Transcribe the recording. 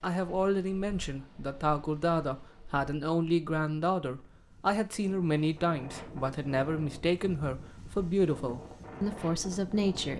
I have already mentioned that Thakur Dada had an only granddaughter. I had seen her many times, but had never mistaken her for beautiful. The forces of nature